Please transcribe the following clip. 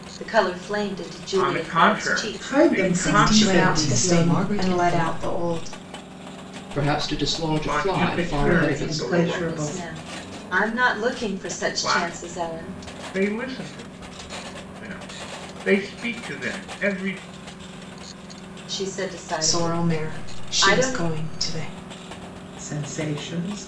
The color flamed into Julia Cloud's cheeks. Hide them 60 went out to the stable and let out the old. Perhaps to dislodge a fly far ahead of its pleasurable. I'm not looking for such chances, Ellen. They listen to them. They speak to them every... She said decidedly. Sorrel Mare. She was going today. Sensations.